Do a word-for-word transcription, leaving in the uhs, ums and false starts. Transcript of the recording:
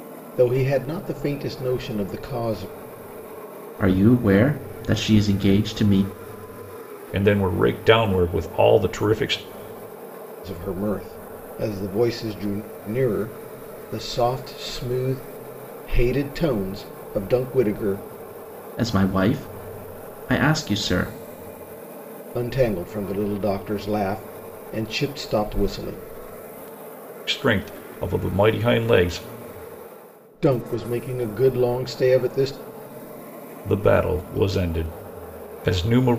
though he had not the faintest notion of the cause. Are you aware that she is engaged to me? And then were raked downward with all the terrific of her mirth. As the voices drew nearer, the soft, smooth, hated tones of Dunk Whittaker. As my wife? I ask you, sir. Untangled from the little doctor's laugh, and Chip stopped whistling. Strength of the mighty hind legs. Dunk was making a good long stay of it this. The battle was ended. As Numa